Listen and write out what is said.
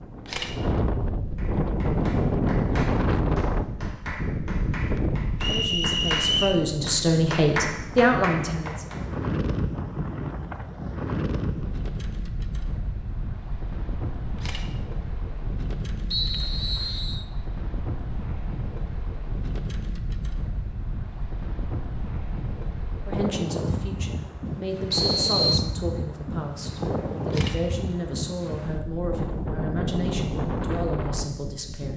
Occasionally the place froze into stony hate. The outlying tenants of apprehensions of the future made them seek solace in talking of the past, but if Virginie never saw or heard more of him, her imagination would not dwell on his simple disappearance.